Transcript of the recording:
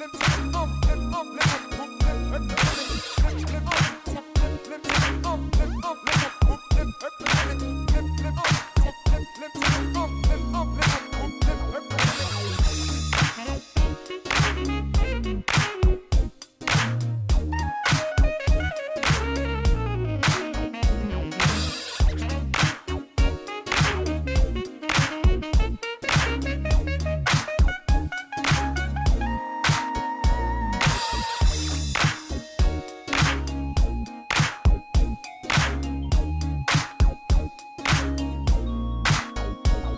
(no speech)